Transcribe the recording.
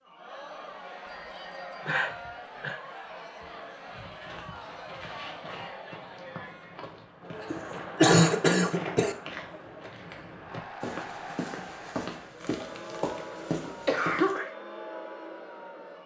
(no speech)